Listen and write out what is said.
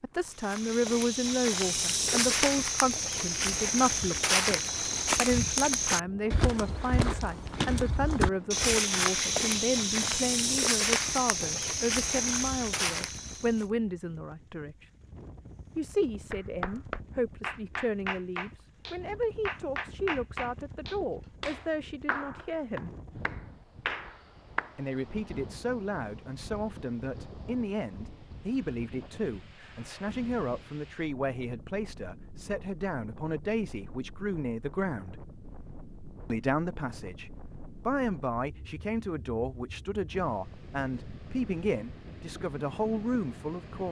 At this time the river was in low water, and the falls consequently did not look their best, but in flood time they form a fine sight, and the thunder of the falling water can then be plainly heard at Tsavo, over 7 miles away, when the wind is in the right direction. "You see," said Em, hopelessly turning the leaves, "whenever he talks she looks out at the door, as though she did not hear him." And they repeated it so loud and so often that, in the end, he believed it too, and snatching her up from the tree where he had placed her, set her down upon a daisy which grew near the ground. Down the passage. By and by she came to a door which stood ajar, and, peeping in, discovered a whole room full of corpses.